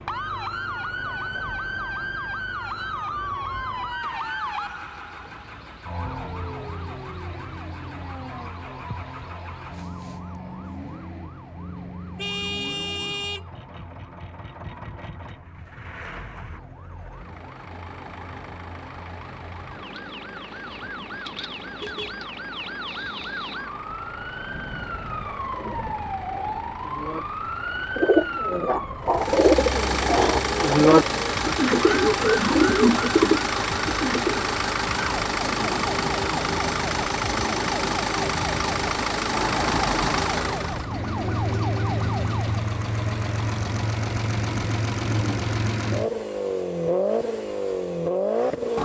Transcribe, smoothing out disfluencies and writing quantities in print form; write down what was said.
(no speech)